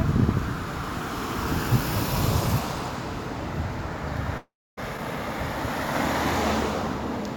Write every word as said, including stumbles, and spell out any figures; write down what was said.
(no speech)